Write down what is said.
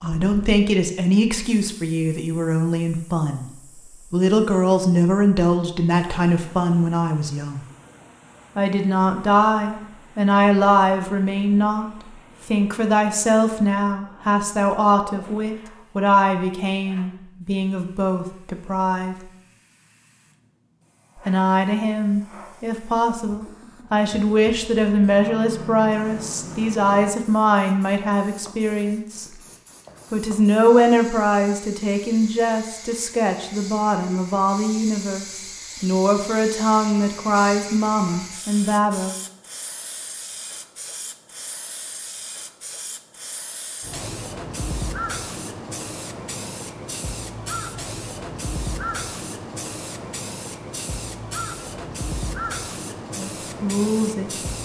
I don't think it is any excuse for you that you were only in fun. Little girls never indulged in that kind of fun when I was young. I did not die, and I alive remain not. Think for thyself now, hast thou aught of wit, what I became, being of both deprived. And I to him, if possible, I should wish that of the measureless Briareus these eyes of mine might have experience. For 'tis no enterprise to take in jest to sketch the bottom of all the universe, nor for a tongue that cries Mama and Baba. Rules it,